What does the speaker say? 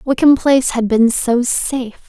Wickham Place had been so safe.